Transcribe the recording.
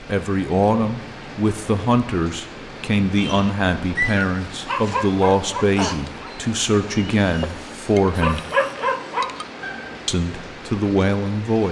Every autumn, with the hunters, came the unhappy parents of the lost baby to search again for him. Listened to the wailing voice.